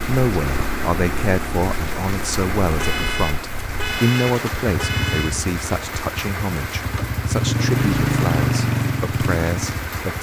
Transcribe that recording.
Nowhere are they cared for and honoured so well as at the front. In no other place could they receive such touching homage, such tribute of flowers, of prayers, of